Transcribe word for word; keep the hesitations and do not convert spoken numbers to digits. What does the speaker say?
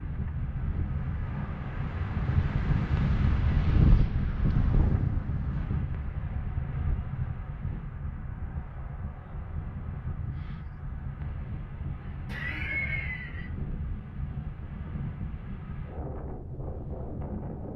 (no speech)